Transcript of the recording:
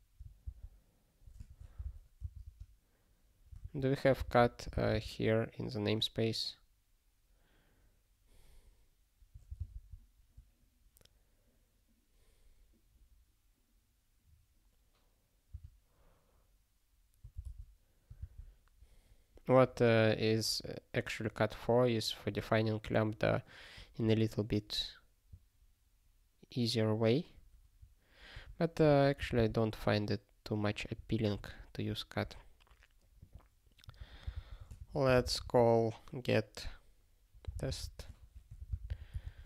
Do we have cat here in the namespace? What is actually cat for is for defining lambda in a little bit easier way, but actually I don't find it too much appealing to use cat. Let's call get test